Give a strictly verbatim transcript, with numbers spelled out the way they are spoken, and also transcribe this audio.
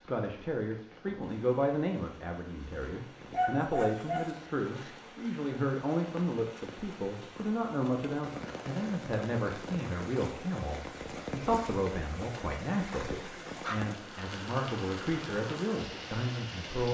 Scottish Terriers frequently go by the name of Aberdeen Terrier, an appellation, it is true, usually heard only from the lips of people who do not know much about them. Evanas had never seen a real camel. He thought the rope animal quite natural, and as remarkable a creature as a really diamond and pearl